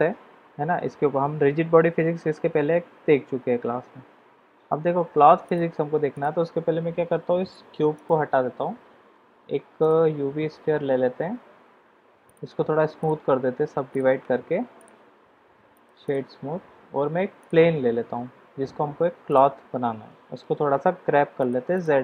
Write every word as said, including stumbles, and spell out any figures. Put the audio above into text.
है है ना, इसके ऊपर हम रिजिड बॉडी फिजिक्स इसके पहले देख चुके हैं क्लास में। अब देखो क्लॉथ फिजिक्स हमको देखना है, तो उसके पहले मैं क्या करता हूँ, इस क्यूब को हटा देता हूँ, एक यूवी स्फीयर ले लेते हैं, इसको थोड़ा स्मूथ कर देते हैं सब डिवाइड करके, शेड स्मूथ, और मैं एक प्लेन ले लेता हूँ जिसको हमको एक क्लॉथ बनाना है, उसको थोड़ा सा क्रैप कर लेते हैं जेड